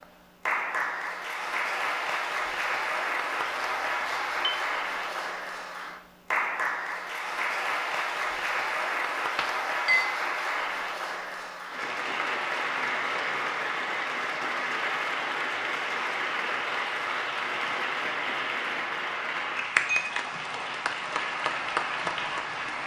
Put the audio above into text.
(no speech)